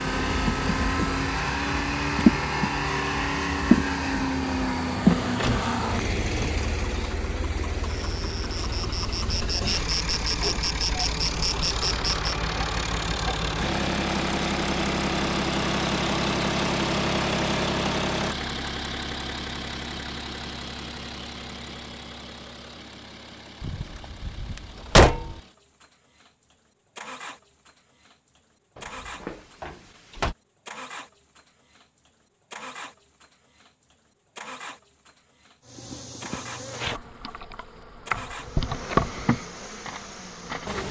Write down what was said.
(no speech)